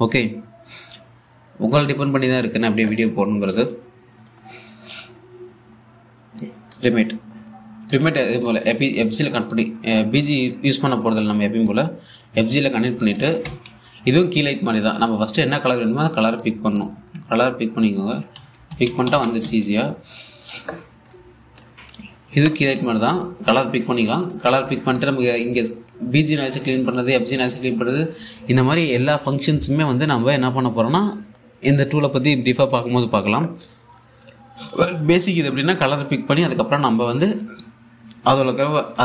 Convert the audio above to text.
Okay, உங்களை depend பண்ணி தான் இருக்குன்னு அப்படியே வீடியோ போடணுங்கிறது. ரிமேட் இதே போல் எஃப்ஜியில் கனெக்ட் பண்ணி பிஜி யூஸ் பண்ண போகிறதில்ல. நம்ம எப்பயும் போல் எஃப்ஜியில் கனெக்ட் பண்ணிவிட்டு, இதுவும் கீலைட் மாதிரி தான். நம்ம ஃபஸ்ட்டு என்ன கலர் வேணுமோ அந்த கலரை பிக் பண்ணணும். கலர் பிக் பண்ணிக்கோங்க. பிக் பண்ணிட்டா வந்துடுச்சு ஈஸியாக. இது கீலைட் மாதிரி தான். கலர் பிக் பண்ணிக்கலாம். கலர் பிக் பண்ணிட்டு நமக்கு இங்கே பிஜி நாய்ஸை க்ளீன் பண்ணுறது, எஃப்ஜி நாய்ஸை க்ளீன் பண்ணுறது, இந்த மாதிரி எல்லா ஃபங்க்ஷன்ஸுமே வந்து நம்ம என்ன பண்ண போகிறோன்னா இந்த டூலை பற்றி ப்ரீஃபாக பார்க்கும்போது பார்க்கலாம். பேசிக் இது எப்படின்னா கலர் பிக் பண்ணி அதுக்கப்புறம் நம்ம வந்து அதோட